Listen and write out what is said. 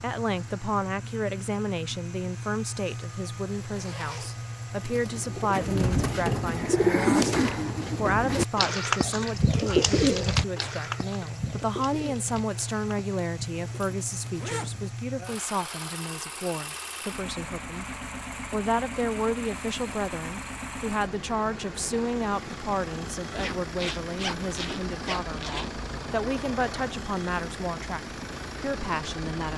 At length, upon accurate examination, the infirm state of his wooden prison house appeared to supply the means of gratifying his curiosity, for out of a spot which was somewhat decayed he was able to extract a nail. But the haughty and somewhat stern regularity of Fergus's features was beautifully softened in those of Ward, Clippers, and Hookham, or that of their worthy official brethren, who had the charge of suing out the pardons of Edward Waverley and his intended father-in-law, that we can but touch upon matters more attractive, pure passion than that